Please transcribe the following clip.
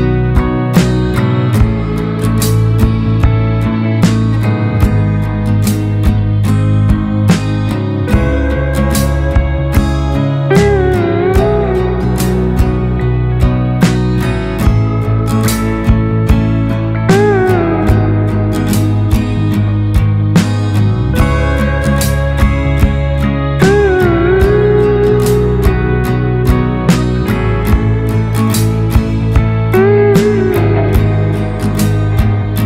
(no speech)